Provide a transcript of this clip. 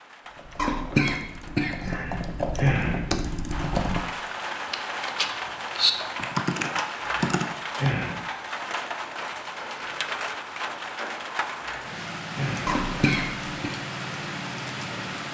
(no speech)